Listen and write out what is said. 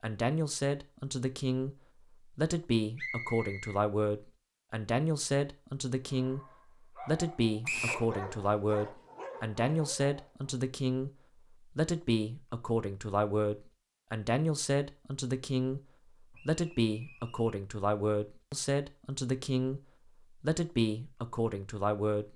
And Daniel said unto the king, Let it be according to thy word. And Daniel said unto the king, Let it be according to thy word. And Daniel said unto the king, Let it be according to thy word. And Daniel said unto the king, Let it be according to thy word. Said unto the king, Let it be according to thy word.